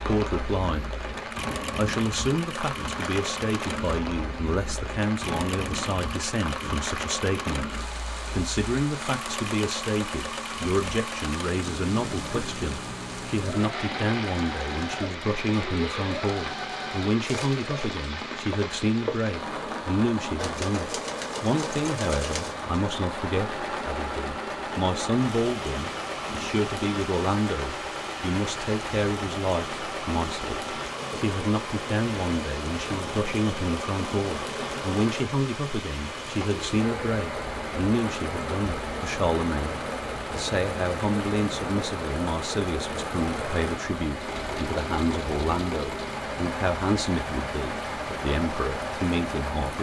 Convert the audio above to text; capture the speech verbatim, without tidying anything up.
Portrait line. I shall assume the facts to be as stated by you unless the counsel on the other side dissent from such a statement. Considering the facts to be as stated, your objection raises a novel question. She had knocked it down one day when she was brushing up in the front hall, and when she hung it up again, she had seen the break and knew she had done it. One thing, however, I must not forget, added he. My son Baldwin is sure to be with Orlando. You must take care of his life, my son. She had knocked it down one day when she was brushing up in the front hall, and when she hung it up again, she had seen the break and knew she had done it. For Charlemagne, to say how humbly and submissively Marsilius was coming to pay the tribute into the hands of Orlando, and how handsome it would be if the Emperor, to meet him half